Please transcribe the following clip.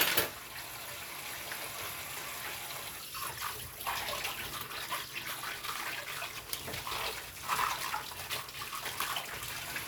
(no speech)